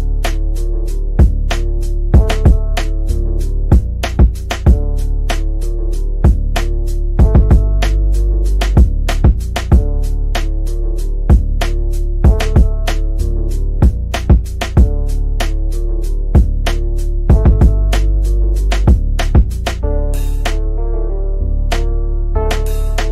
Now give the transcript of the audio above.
(no speech)